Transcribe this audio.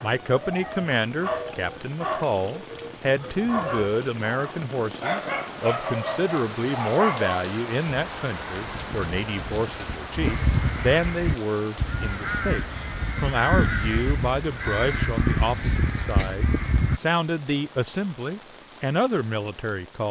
My company commander, Captain McCall, had 2 good American horses of considerably more value in that country, where native horses were cheap, than they were in the States. From our view, by the brush on the opposite side, sounded the assembly and other military calls.